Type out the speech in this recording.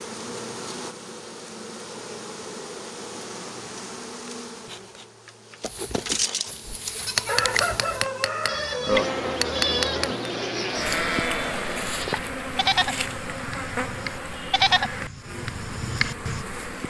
(no speech)